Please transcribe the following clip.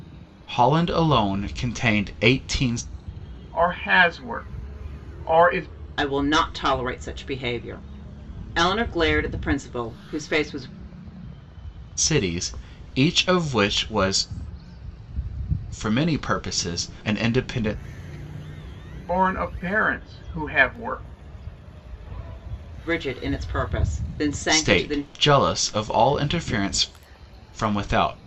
Holland alone contained 18... or has worked, or is... I will not tolerate such behavior. Eleanor glared at the principal, whose face was... cities, each of which was, for many purposes, an independent... born of parents who have worked. Rigid in its purpose, then sank state, into the... jealous of all interference from without.